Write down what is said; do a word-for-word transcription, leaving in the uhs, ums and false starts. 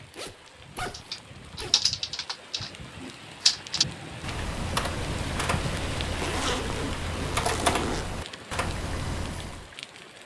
(no speech)